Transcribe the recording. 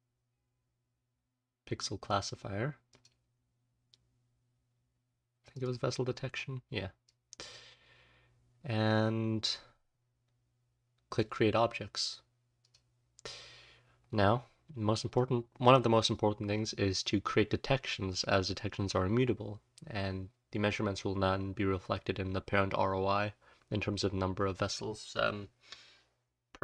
pixel classifier. I think it was vessel detection. Yeah. And click create objects. Now, one of the most important things is to create detections, as detections are immutable, and the measurements will then be reflected in the parent ROI in terms of number of vessels